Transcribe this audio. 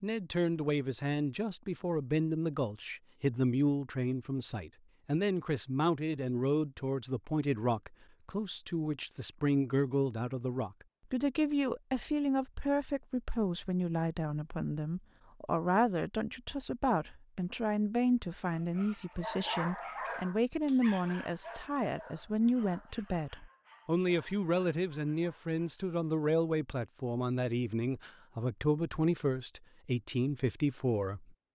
Ned turned to wave his hand just before a bend in the gulch hid the mule train from sight, and then Chris mounted and rode towards the pointed rock close to which the spring gurgled out of the rock. "Do they give you a feeling of perfect repose when you lie down upon them? Or rather, don't you toss about and try in vain to find an easy position, and waken in the morning as tired as when you went to bed?" Only a few relatives and near friends stood on the railway platform on that evening of October 21st, 1854.